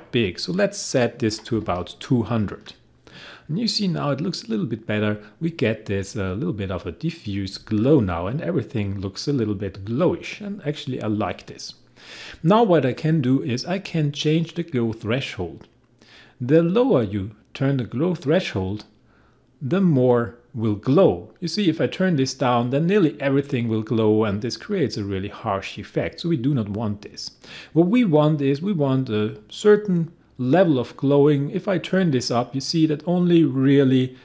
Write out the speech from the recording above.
big. So let's set this to about 200. And you see now it looks a little bit better. We get this a little bit of a diffuse glow now, and everything looks a little bit glowish. And actually I like this. Now what I can do is I can change the glow threshold. The lower you turn the glow threshold, the more will glow. You see, if I turn this down, then nearly everything will glow, and this creates a really harsh effect. So we do not want this. What we want is we want a certain level of glowing. If I turn this up, you see that only really